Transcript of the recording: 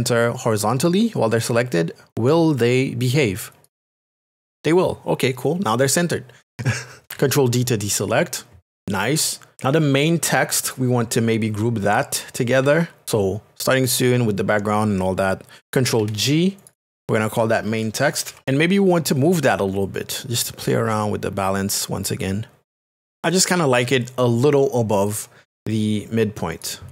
enter horizontally while they're selected. Will they behave? They will. Okay, cool. Now they're centered. Control D to deselect. Nice. Now the main text, we want to maybe group that together. So starting soon with the background and all that. Control G. We're going to call that main text. And maybe we want to move that a little bit just to play around with the balance once again. I just kind of like it a little above the midpoint.